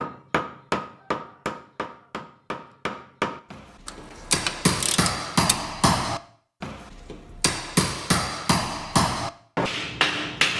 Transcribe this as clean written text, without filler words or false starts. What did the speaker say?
(no speech)